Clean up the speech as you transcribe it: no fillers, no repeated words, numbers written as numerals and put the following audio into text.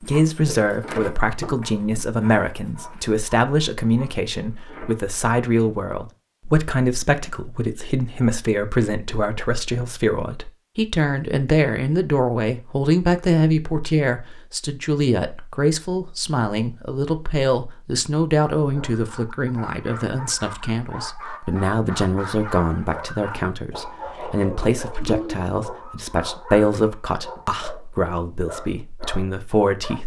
It is reserved for the practical genius of Americans to establish a communication with the sidereal world. What kind of spectacle would its hidden hemisphere present to our terrestrial spheroid? He turned, and there, in the doorway, holding back the heavy portiere, stood Juliet, graceful, smiling, a little pale, this no doubt owing to the flickering light of the unsnuffed candles. But now the generals are gone back to their counters, and in place of projectiles, they dispatched bales of cotton. "Ah!" growled Bilsby between the 4 teeth.